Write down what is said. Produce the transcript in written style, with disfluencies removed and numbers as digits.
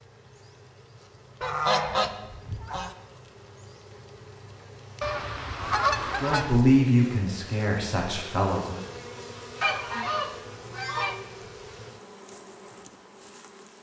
Don't believe you can scare such fellows.